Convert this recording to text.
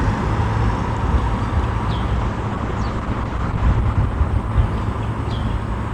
(no speech)